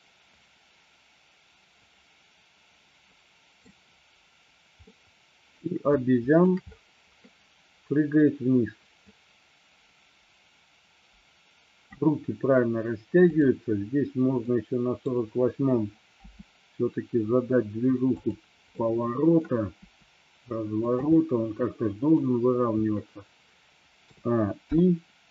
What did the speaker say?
И обезьян прыгает вниз. Руки правильно растягиваются. Здесь можно еще на 48-м все-таки задать движуху поворота, разворота. Он как-то должен выравниваться. И